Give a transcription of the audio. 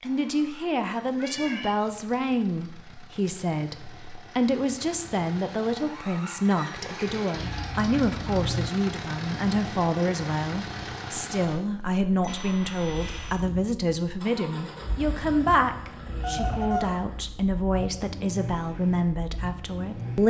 "And did you hear how the little bells rang?" he said. And it was just then that the little prince knocked at the door. I knew of course that you'd come, and her father as well. Still, I had not been told other visitors were forbidden. "You'll come back?" she called out in a voice that Isabelle remembered afterward.